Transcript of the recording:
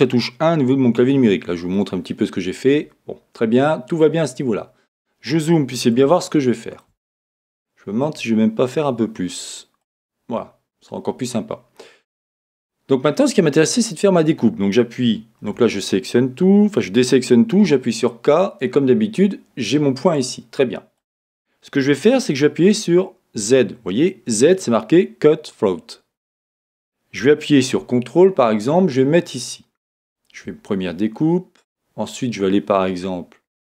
Ça touche 1 au niveau de mon clavier numérique. Là, je vous montre un petit peu ce que j'ai fait. Bon, très bien, tout va bien à ce niveau-là. Je zoome, puis c'est bien voir ce que je vais faire. Je me demande si je ne vais même pas faire un peu plus. Voilà, ce sera encore plus sympa. Donc maintenant, ce qui m'intéresse, c'est de faire ma découpe. Donc j'appuie, donc là je sélectionne tout, enfin je désélectionne tout, j'appuie sur K, et comme d'habitude, j'ai mon point ici. Très bien. Ce que je vais faire, c'est que je vais appuyer sur Z. Vous voyez, Z, c'est marqué Cut Throat. Je vais appuyer sur CTRL, par exemple, je vais mettre ici. Je fais une première découpe. Ensuite, je vais aller, par exemple,